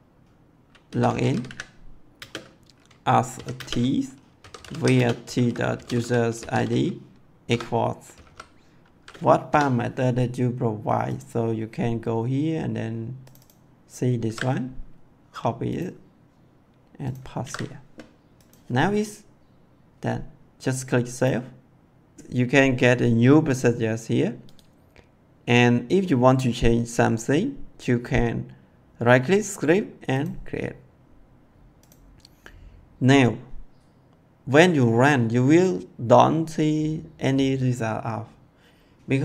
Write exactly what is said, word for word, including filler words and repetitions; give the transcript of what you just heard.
log in as a T where T.user's I D equals what parameter that you provide. So you can go here and then see this one, copy it and paste here. Now it's done. Just click save. You can get a new messages here, and if you want to change something, you can right click script and create. Now when you run, you will don't see any result of